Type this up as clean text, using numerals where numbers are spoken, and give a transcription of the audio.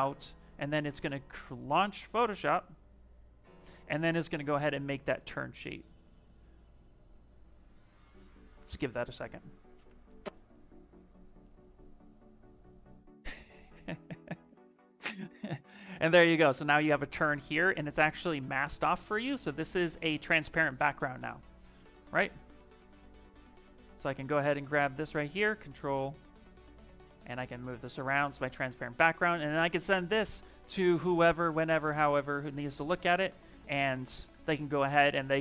out, and then it's going to launch Photoshop, and then it's going to go ahead and make that turn sheet. Let's give that a second. And there you go. So now you have a turn here, and it's actually masked off for you. So this is a transparent background now, right? So I can go ahead and grab this right here, Control, and I can move this around. It's my transparent background, and then I can send this to whoever, whenever, however, who needs to look at it, and they can go ahead and they